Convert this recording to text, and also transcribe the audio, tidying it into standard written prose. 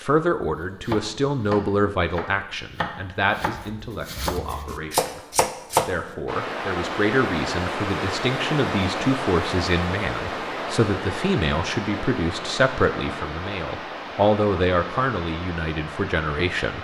further ordered to a still nobler vital action, and that is intellectual operation. Therefore, there was greater reason for the distinction of these two forces in man, so that the female should be produced separately from the male, although they are carnally united for generation.